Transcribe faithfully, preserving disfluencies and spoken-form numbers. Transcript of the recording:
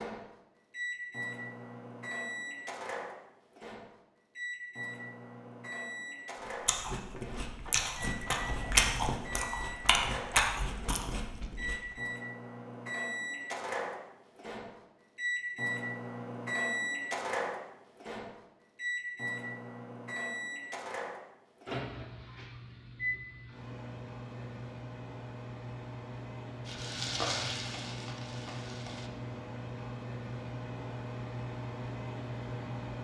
(no speech)